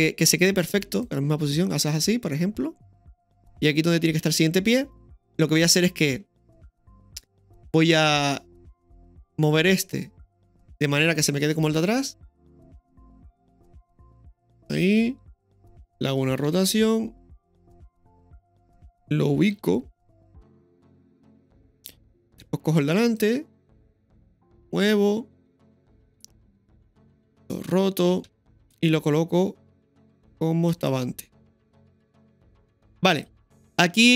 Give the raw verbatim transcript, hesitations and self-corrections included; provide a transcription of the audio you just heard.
que, que se quede perfecto en la misma posición. Haces así, por ejemplo. Y aquí donde tiene que estar el siguiente pie, lo que voy a hacer es que voy a mover este de manera que se me quede como el de atrás. Ahí. Le hago una rotación. Lo ubico. Después cojo el delante. Muevo. Lo roto. Y lo coloco como estaba antes. Vale. Aquí